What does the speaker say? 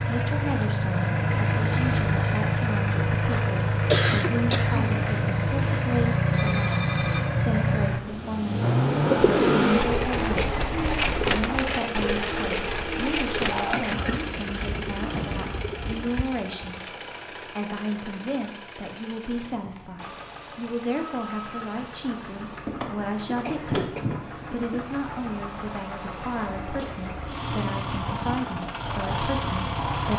Mr. Heatherstone has as usual passed around the paper and read either enthusiastically or not, saying praise beforehand. Major Headley, remember that I used to read a short report to him just now about remuneration, as I am convinced that you will be satisfied. You will therefore have to write chiefly what I shall dictate, but it is not only for that of a person that I can provide you,